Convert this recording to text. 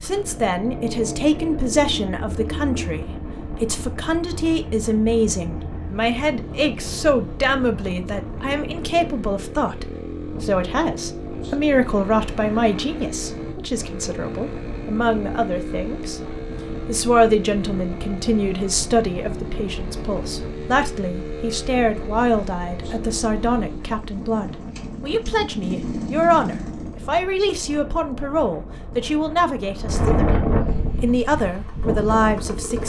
Since then, it has taken possession of the country. Its fecundity is amazing. My head aches so damnably that I am incapable of thought. So it has. A miracle wrought by my genius, which is considerable, among other things. The swarthy gentleman continued his study of the patient's pulse. Lastly, he stared wild-eyed at the sardonic Captain Blood. Will you pledge me, Your Honor, if I release you upon parole, that you will navigate us thither? In the other were the lives of 6